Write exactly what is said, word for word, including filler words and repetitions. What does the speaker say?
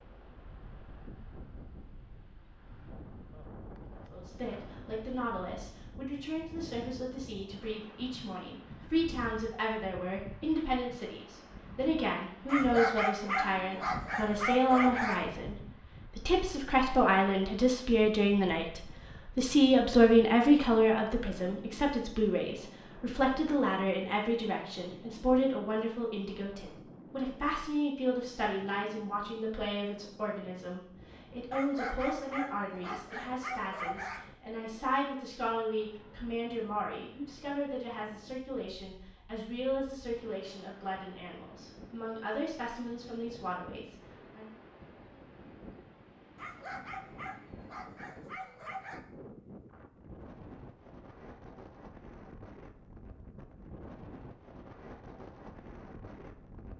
Instead, like the Nautilus, would return to the surface of the sea to breathe each morning, free towns if ever there were, independent cities. Then again, who knows whether some tyrant got a sail on the horizon? The tips of Crespo Island had disappeared during the night. The sea, absorbing every color of the prism except its blue rays, reflected the latter in every direction and sported a wonderful indigo tint. What a fascinating field of study lies in watching the play of its organism! It owns a pulse and arteries, it has spasms, and I side with the scholarly Commander Maury, who discovered that it has a circulation as real as the circulation of blood in animals. Among other specimens from these waterways,